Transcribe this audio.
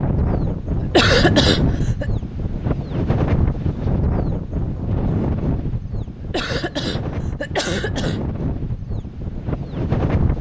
(no speech)